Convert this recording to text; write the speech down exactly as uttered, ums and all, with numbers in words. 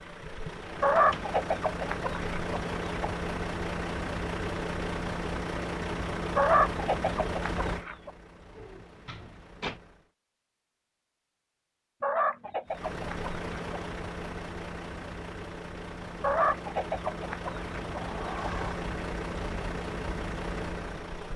(no speech)